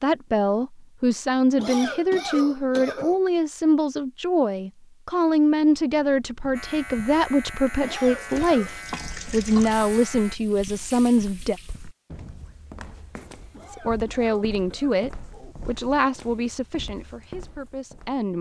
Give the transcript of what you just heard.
That bell, whose sounds had been hitherto heard only as symbols of joy, calling men together to partake of that which perpetuates life, was now listened to as a summons of death. Or the trail leading to it, which last will be sufficient for his purpose and